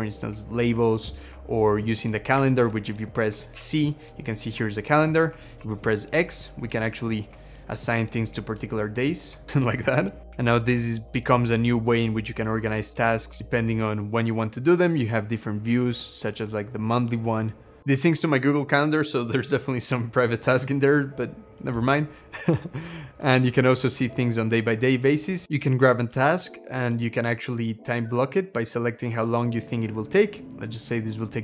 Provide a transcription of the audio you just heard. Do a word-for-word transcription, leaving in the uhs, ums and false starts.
for instance, labels, or using the calendar, which if you press C, you can see here's the calendar. If we press X, we can actually assign things to particular days, like that. And now this is, becomes a new way in which you can organize tasks depending on when you want to do them. You have different views, such as like the monthly one. This syncs to my Google Calendar, so there's definitely some private task in there, but never mind. And you can also see things on day-by-day basis. You can grab a task and you can actually time block it by selecting how long you think it will take. Let's just say this will take